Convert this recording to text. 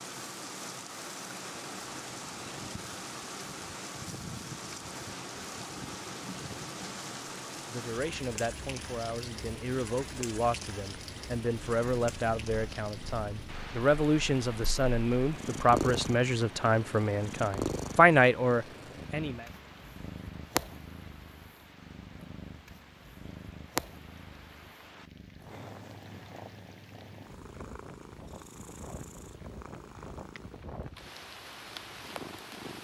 The duration of that 24 hours has been irrevocably lost to them, and been forever left out of their account of time. The revolutions of the sun and moon, the properest measures of time for mankind. Finite, or any method.